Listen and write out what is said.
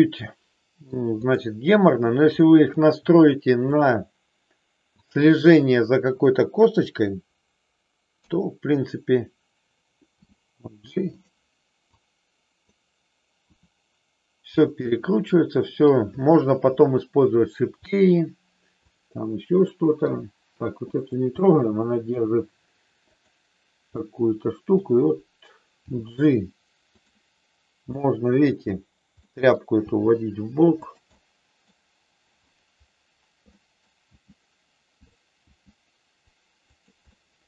значит, геморно, но если вы их настроите на слежение за какой-то косточкой, то в принципе все перекручивается, все можно потом использовать шипки, там еще что-то. Так, вот эту не трогаем, она держит какую-то штуку. И вот G можно, видите, тряпку эту вводить в бок.